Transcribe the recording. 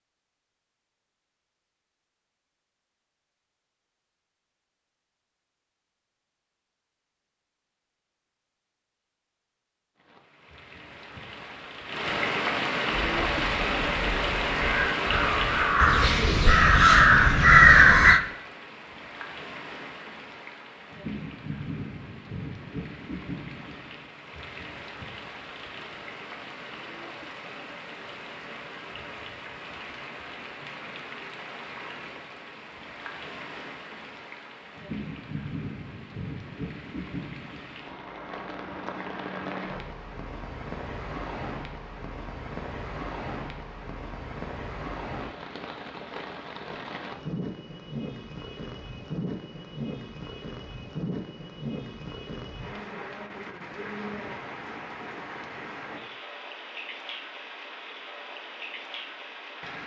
(no speech)